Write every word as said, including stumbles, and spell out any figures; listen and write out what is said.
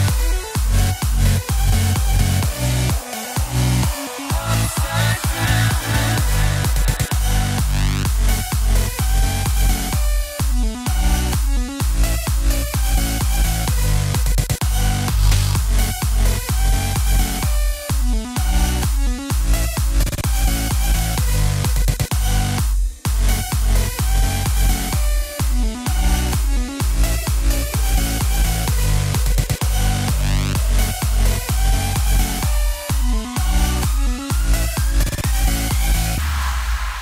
(no speech)